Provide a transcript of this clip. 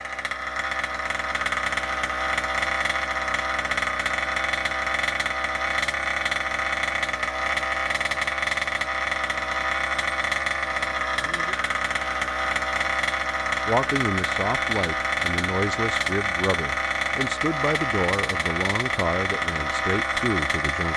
Walking in the soft light and the noiseless ribbed rubber, and stood by the door of the long car that ran straight through to the junction.